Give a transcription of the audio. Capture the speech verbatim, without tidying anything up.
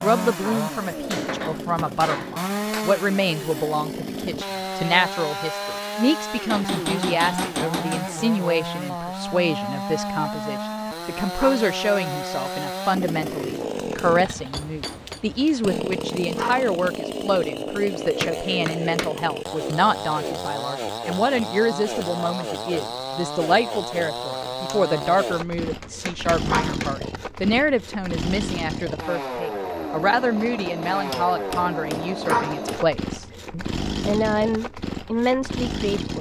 Rub the bloom from a peach or from a butterfly. What remains will belong to the kitchen, to natural history. Meeks becomes enthusiastic over the insinuation and persuasion of this composition, the composer showing himself in a fundamentally caressing mood. The ease with which the entire work is floated proves that Chopin in mental health was not daunted by largesse. And what an irresistible moment it is, this delightful territory, before the darker mood of the C-sharp minor party. The narrative tone is missing after the first take, a rather moody and melancholic pondering usurping its place. And I'm immensely grateful